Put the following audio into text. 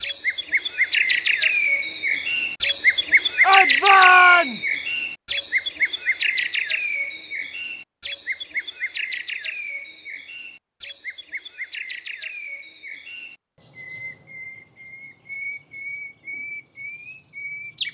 Advance!